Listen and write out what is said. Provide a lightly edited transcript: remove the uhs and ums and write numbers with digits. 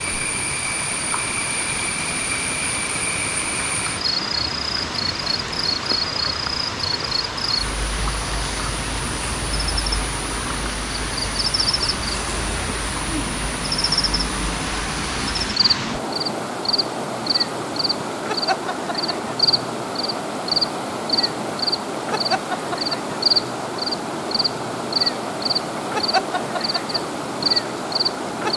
(no speech)